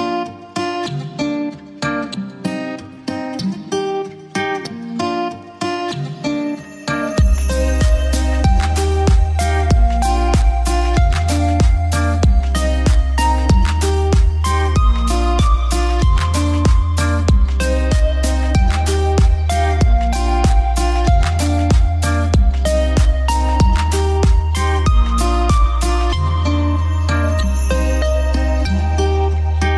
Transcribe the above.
(no speech)